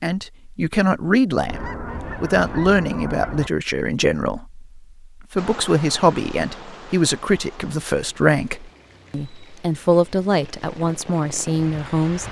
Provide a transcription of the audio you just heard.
And you cannot read Lamb without learning about literature in general. For books were his hobby, and he was a critic of the first rank. And full of delight at once more seeing their homes